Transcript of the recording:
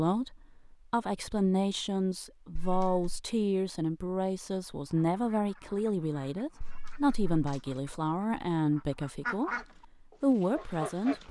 lot of explanations, vows, tears and embraces was never very clearly related, not even by Gilliflower and Becafico, who were present